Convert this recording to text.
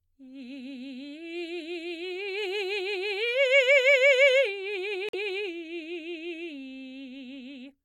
(no speech)